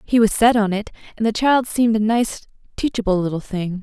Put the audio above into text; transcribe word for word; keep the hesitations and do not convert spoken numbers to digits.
He was set on it, and the child seemed a nice, teachable little thing.